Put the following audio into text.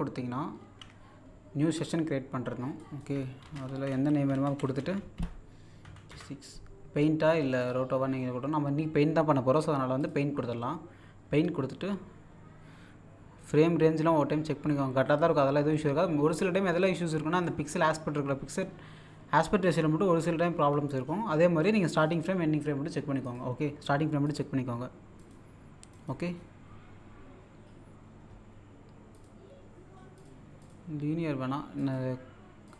கொடுத்தீங்கன்னா new session create பண்ணுறணும். Okay, அதில் எந்த நேம் வேணுமோ கொடுத்துட்டு 6 பெயிண்ட்டாக இல்லை ரோட்டோவா நீங்கள் கொடுத்தோம். நம்ம இன்றைக்கி பெயிண்ட் தான் பண்ண போகிறோம். ஸோ அதனால் வந்து பெயிண்ட் கொடுத்துடலாம். பெயிண்ட் கொடுத்துட்டு ஃப்ரேம் ரேஞ்செலாம் ஒரு டைம் செக் பண்ணிக்கோங்க, கரெக்டாக தான் இருக்கும். அதெல்லாம் எதுவும் இஷ்யூ இருக்காது. ஒரு சில டைம் எதெல்லாம் இஷ்யூஸ் இருக்குன்னா அந்த பிக்சல் ஆஸ்பெக்ட் இருக்கிற ஆஸ்பெக்ட் ரேஷியோவில் மட்டும் ஒரு சில டைம் ப்ராப்ளம்ஸ் இருக்கும். அதே மாதிரி நீங்கள் ஸ்டார்டிங் ஃப்ரேம் எண்டிங் ஃப்ரேம் மட்டும் செக் பண்ணிக்கோங்க. ஓகே, ஸ்டார்டிங் ஃப்ரேம் மட்டும் செக் பண்ணிக்கோங்க. ஓகே, லீனியர் வேணாம்,